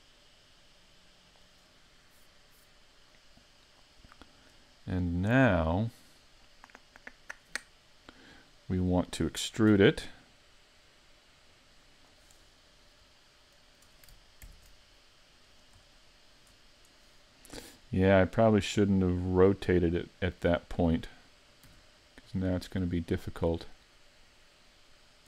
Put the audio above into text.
And now we want to extrude it. Yeah, I probably shouldn't have rotated it at that point, because now it's going to be difficult.